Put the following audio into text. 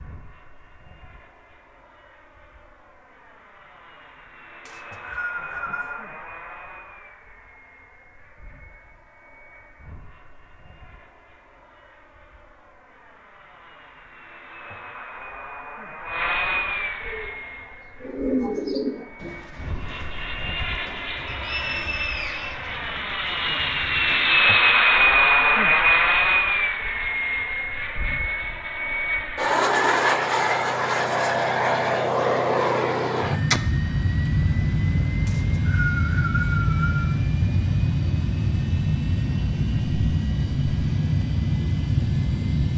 (no speech)